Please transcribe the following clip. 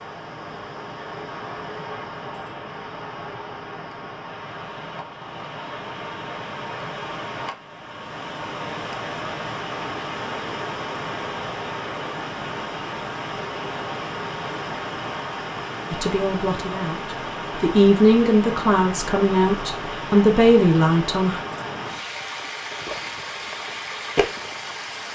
To be all blotted out, the evening and the clouds coming out, and the Bailey light on